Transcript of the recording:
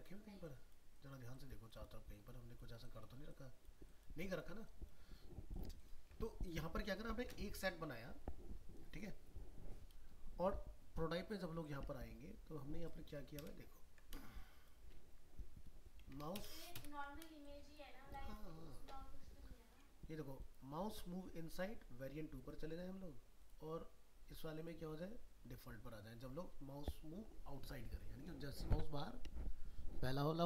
क्यों कहीं पर जरा ध्यान से देखो चारों तरफ, कहीं पर हमने कुछ ऐसा कर तो नहीं रखा, नहीं कर रखा ना। तो यहाँ पर क्या करा, हमने एक सेट बनाया, ठीक है। और प्रोटोटाइप में जब लोग यहाँ पर आएंगे तो हमने यहाँ पर क्या किया है, देखो माउस नॉर्मल इमेज ही है ना, हाँ ये देखो माउस मूव इनसाइड वेरिएंट 2 पर चले जाए हम लोग, और इस वाले में क्या हो जाए, डिफ़ॉल्ट पर आ जाए जब लोग माउस मूव आउटसाइड करें, यानी कि जैसे माउस बाहर पहला वाला